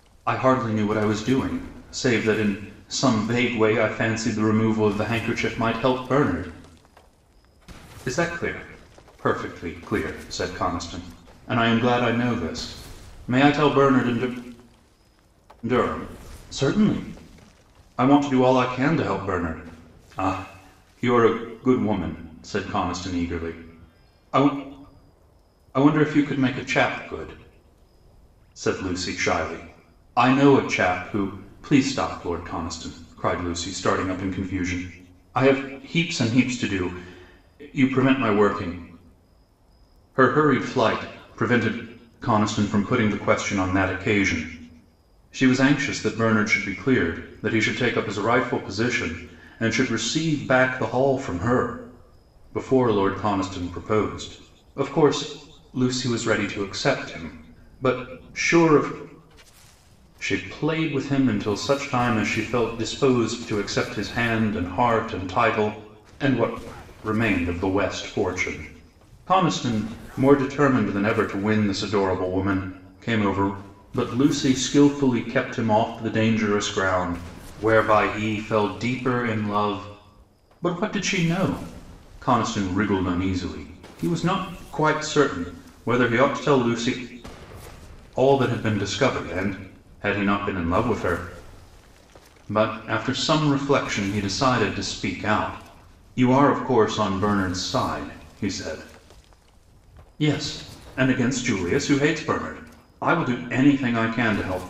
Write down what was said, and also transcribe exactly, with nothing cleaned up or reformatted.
I hardly knew what I was doing, save that in some vague way I fancied the removal of the handkerchief might help Bernard. Is that clear? Perfectly clear, said Coniston. And I am glad I know this. May I tell Bernard and Dur Durham? Certainly. I want to do all I can to help Bernard. Ah, you're a good woman, said Coniston eagerly. I, w I wonder if you could make a chap good, said Lucy shyly. I know a chap who... Please stop, Lord Coniston, cried Lucy, starting up in confusion. I have heaps and heaps to do. You prevent my working. Her hurried flight prevented Coniston from putting the question on that occasion. She was anxious that Bernard should be cleared, that he should take up his rightful position, and should receive back the Hall from her, before Lord Coniston proposed. Of course, Lucy was ready to accept him, but sure of... She played with him until such time as she felt disposed to accept his hand and heart and title, and what remained of the West fortune. Coniston, more determined than ever to win this adorable woman, came over, but Lucy skillfully kept him off the dangerous ground, whereby he fell deeper in love. But what did she know? Coniston wriggled uneasily. He was not quite certain whether he ought to tell Lucy all that had been discovered, and had he not been in love with her? But after some reflection he decided to speak out. You are, of course, on Bernard's side, he said. Yes, and against Julius, who hates Bernard. I will do anything I can to help